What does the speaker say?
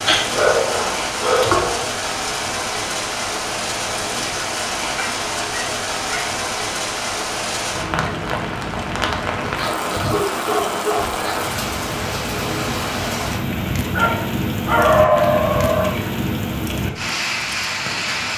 (no speech)